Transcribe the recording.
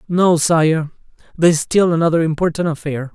No, sire. There's still another important affair.